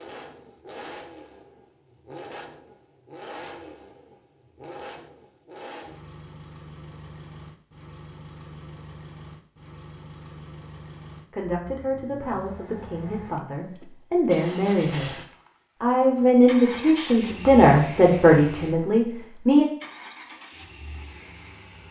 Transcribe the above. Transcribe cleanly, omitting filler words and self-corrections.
conducted her to the palace of the king his father, and there married her. "I've an invitation to dinner," said Bertie timidly. "Me